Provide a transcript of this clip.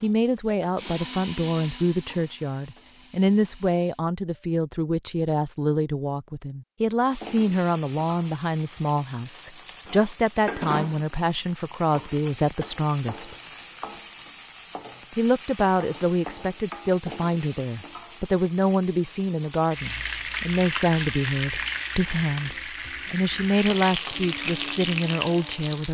He made his way out by the front door and through the churchyard, and in this way on to the field through which he had asked Lily to walk with him. He had last seen her on the lawn behind the Small House, just at that time when her passion for Crosbie was at the strongest. He looked about as though he expected still to find her there, but there was no one to be seen in the garden, and no sound to be heard. His hand, and as she made her last speech was sitting in her old chair with